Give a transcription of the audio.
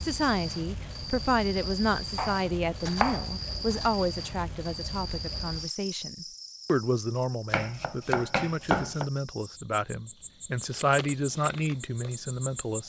Society, provided it was not society at the mill, was always attractive as a topic of conversation. Edward was the normal man, but there was too much of the sentimentalist about him, and society does not need too many sentimentalists.